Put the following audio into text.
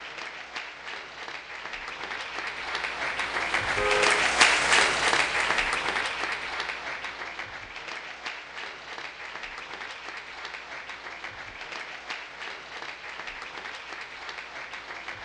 (no speech)